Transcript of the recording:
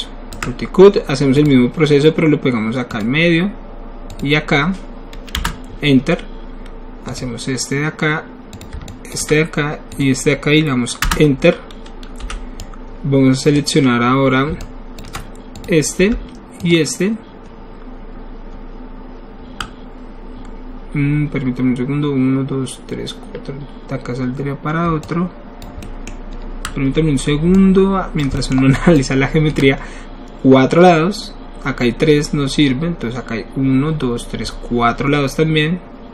multicut, hacemos el mismo proceso pero lo pegamos acá al medio y acá, enter, hacemos este de acá, este de acá y este de acá y le damos enter. Vamos a seleccionar ahora este y este. Permítame un segundo, 1, 2, 3, 4, acá saldría para otro. Permítame un segundo, mientras uno analiza la geometría. 4 lados, acá hay 3, no sirve, entonces acá hay 1, 2, 3, 4 lados también.